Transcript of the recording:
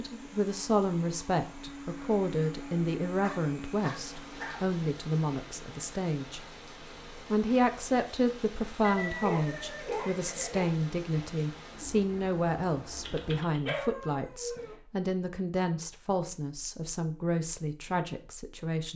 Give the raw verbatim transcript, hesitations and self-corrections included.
with a solemn respect accorded in the irreverent West only to the monarchs of the stage, and he accepted the profound homage with a sustained dignity seen nowhere else but behind the footlights and in the condensed falseness of some grossly tragic situation.